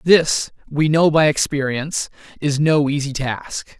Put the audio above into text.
This, we know by experience, is no easy task.